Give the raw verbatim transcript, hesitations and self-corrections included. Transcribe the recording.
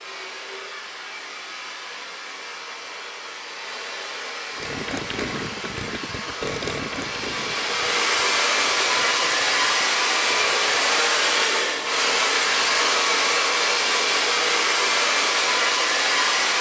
(no speech)